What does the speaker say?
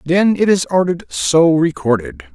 then it is ordered so recorded.